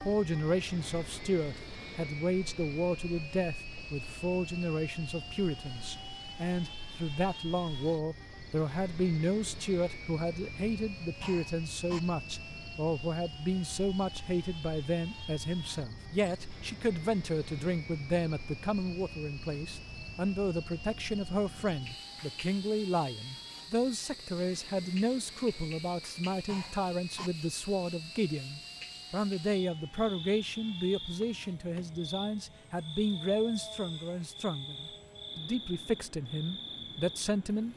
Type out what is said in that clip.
4 generations of Stuart had waged the war to the death with 4 generations of Puritans, and through that long war there had been no Stuart who had hated the Puritans so much, or who had been so much hated by them as himself. Yet she could venture to drink with them at the common watering place, under the protection of her friend, the kingly lion. Those sectaries had no scruple about smiting tyrants with the sword of Gideon. From the day of the prorogation, the opposition to his designs had been growing stronger and stronger. Deeply fixed in him, that sentiment